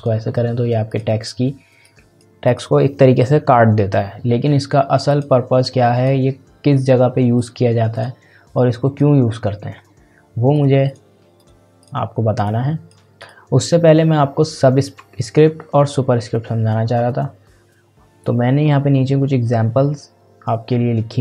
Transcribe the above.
तो ऐसे करें तो ये आपके टैक्स को एक तरीके से काट देता है। लेकिन इसका असल पर्पज़ क्या है, ये किस जगह पे यूज़ किया जाता है और इसको क्यों यूज़ करते हैं, वो मुझे आपको बताना है। उससे पहले मैं आपको सब स्क्रिप्ट और सुपर स्क्रिप्ट समझाना चाह रहा था। तो मैंने यहाँ पे नीचे कुछ एग्जांपल्स आपके लिए लिखी